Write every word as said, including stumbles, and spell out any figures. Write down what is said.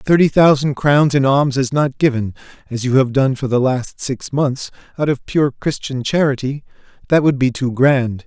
Thirty thousand crowns in alms is not given, as you have done for the last six months, out of pure Christian charity. That would be too grand.